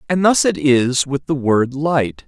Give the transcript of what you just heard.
And thus it is with the word light.